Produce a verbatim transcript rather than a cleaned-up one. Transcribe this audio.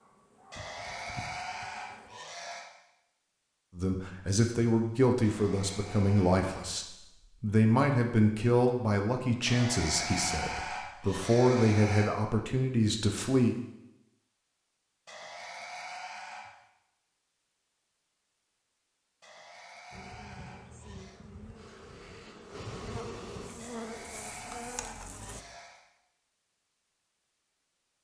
them as if they were guilty for thus becoming lifeless. They might have been killed by lucky chances, he said, before they had had opportunities to flee.